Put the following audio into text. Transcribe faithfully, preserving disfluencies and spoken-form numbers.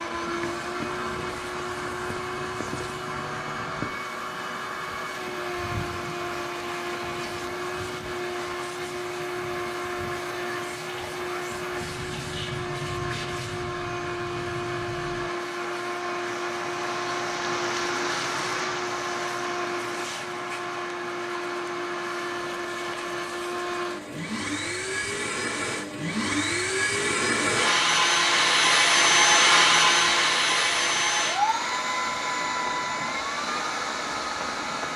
(no speech)